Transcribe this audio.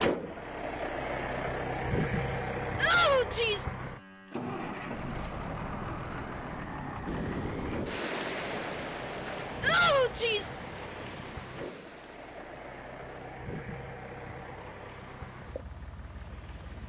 Oh, jeez! Oh, jeez!